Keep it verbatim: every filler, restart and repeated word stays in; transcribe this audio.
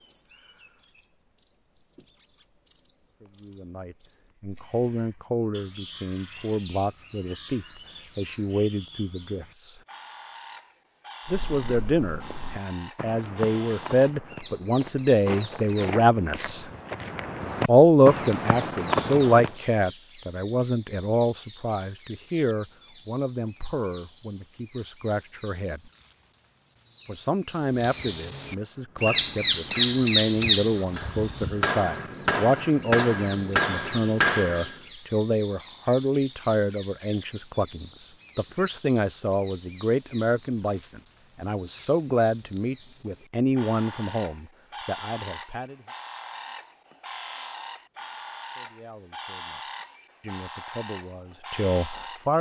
Through the night, and colder and colder became poor Blot's little feet as she waded through the drifts. This was their dinner, and as they were fed but once a day, they were ravenous. All looked and acted so like cats that I wasn't at all surprised to hear one of them purr when the keeper scratched her head. For some time after this, Missus Cluck kept the three remaining little ones close to her side, watching over them with maternal care till they were heartily tired of her anxious cluckings. The first thing I saw was a great American bison, and I was so glad to meet with any one from home that I'd have patted him toward the alley toward me. With the trouble was till far